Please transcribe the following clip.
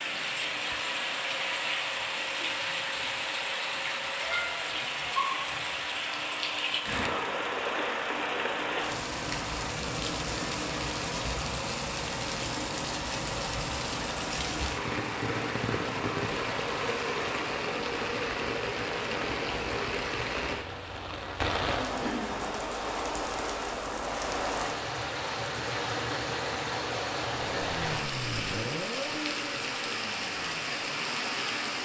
(no speech)